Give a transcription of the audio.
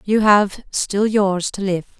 You have still yours to live.